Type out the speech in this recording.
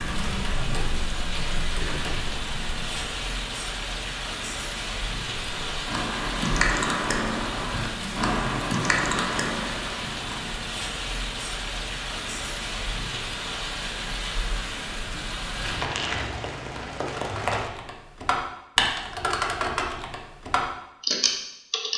(no speech)